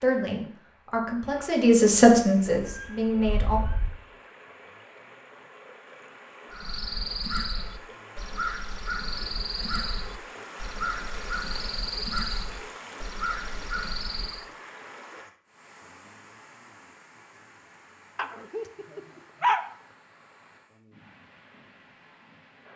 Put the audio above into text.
Thirdly, our complexities as substances being made all